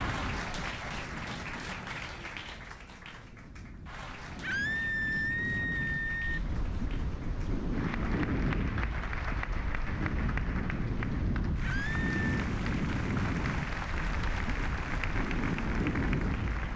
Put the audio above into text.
(no speech)